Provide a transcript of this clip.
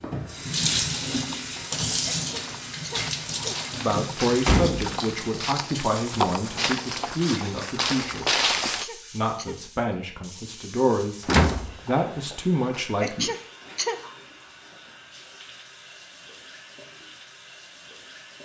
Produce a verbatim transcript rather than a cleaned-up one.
about for a subject which would occupy his mind to the exclusion of the teacher. Not the Spanish conquistadores. That was too much like you.